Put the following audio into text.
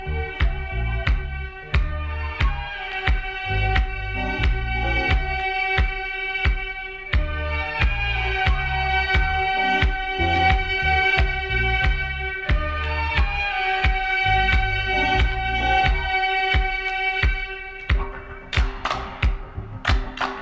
(no speech)